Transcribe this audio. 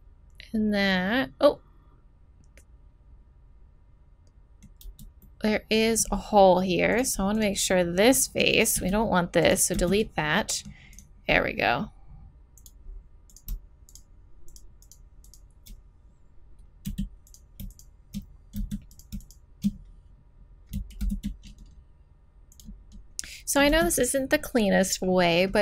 And that... Oh! There is a hole here, so I want to make sure this face, we don't want this, so delete that. There we go. So I know this isn't the cleanest way, but